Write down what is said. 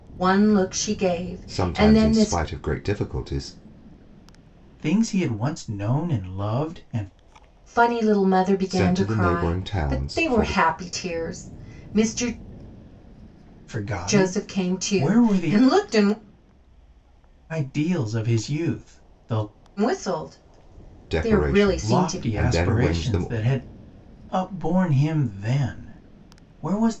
One look she gave, sometimes in spite of great difficulties. Things he had once known and loved and... Funny little mother began to cry, but they were happy tears. Mr. Joseph came too. Where were the... and looked and... ideals of his youth? The... whistled. There really seemed to be aspirations that had upborne him then. Where was